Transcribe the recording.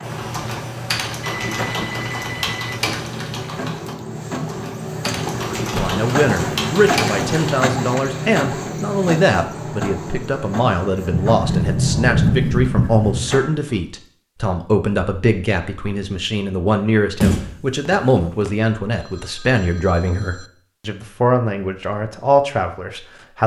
A winner, richer by $10,000, and not only that, but he had picked up a mile that had been lost and had snatched victory from almost certain defeat. Tom opened up a big gap between his machine and the one nearest him, which at that moment was the Antoinette with the Spaniard driving her. Of the foreign language art, all travelers